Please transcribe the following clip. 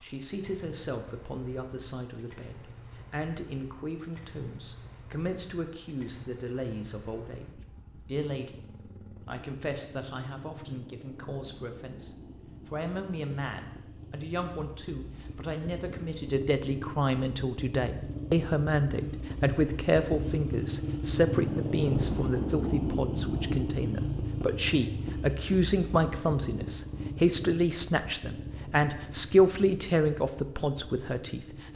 She seated herself upon the other side of the bed, and, in quavering tones, commenced to accuse the delays of old age. Dear lady, I confess that I have often given cause for offence, for I am only a man, and a young one too, but I never committed a deadly crime until today. Obey her mandate, and with careful fingers separate the beans from the filthy pods which contain them. But she, accusing my clumsiness, hastily snatched them, and, skilfully tearing off the pods with her teeth,